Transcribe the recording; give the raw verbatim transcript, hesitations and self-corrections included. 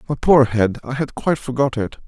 My poor head, I had quite forgot it.